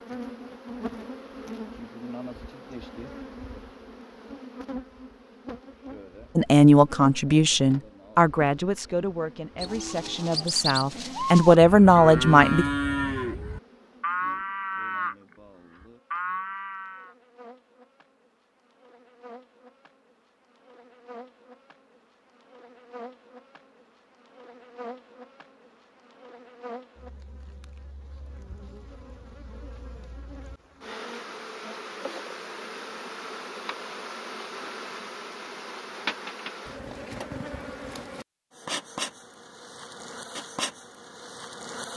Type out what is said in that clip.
An annual contribution. Our graduates go to work in every section of the South, and whatever knowledge might be